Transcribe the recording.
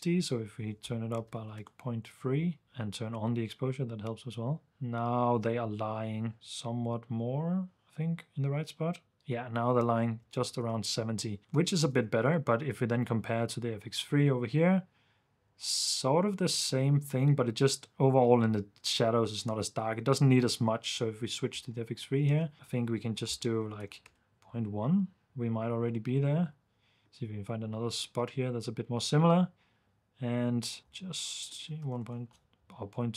50. So if we turn it up by like 0.3 and turn on the exposure, that helps as well. Now they are lying somewhat more, I think, in the right spot. Yeah, now they're lying just around 70, which is a bit better. But if we then compare to the FX3 over here, sort of the same thing, but it just overall in the shadows is not as dark. It doesn't need as much. So if we switch to the FX3 here, I think we can just do like 0.1. We might already be there. See if we can find another spot here that's a bit more similar. And just 0.2